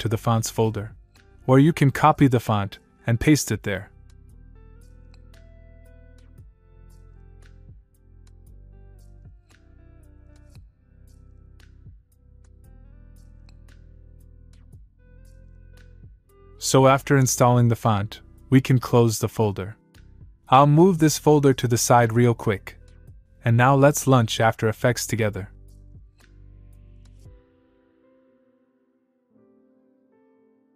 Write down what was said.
to the fonts folder, or you can copy the font and paste it there. So after installing the font, we can close the folder. I'll move this folder to the side real quick. And now let's launch After Effects together.